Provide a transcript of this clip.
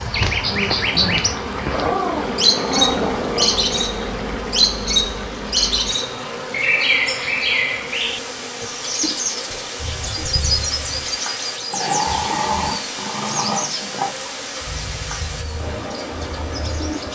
(no speech)